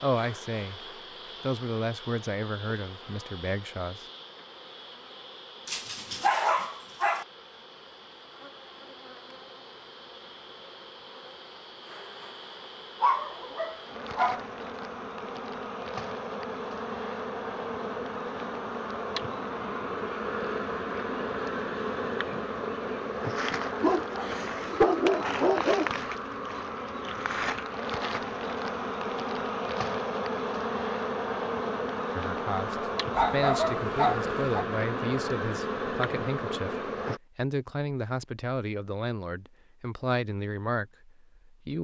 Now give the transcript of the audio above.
Oh, I say, those were the last words I ever heard of Mr. Bagshaw's. Managed to complete his toilet by the use of his pocket handkerchief, and declining the hospitality of the landlord implied in the remark, "You